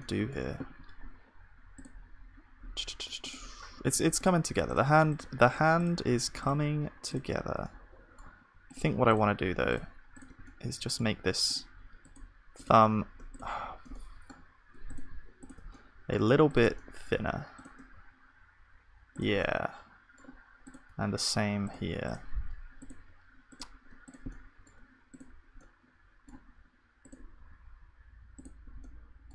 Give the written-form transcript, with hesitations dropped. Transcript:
do here? It's coming together. The hand is coming together. I think what I want to do though is just make this thumb a little bit thinner. Yeah. And the same here.